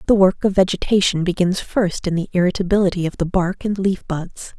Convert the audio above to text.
The work of vegetation begins first in the irritability of the bark and leaf buds.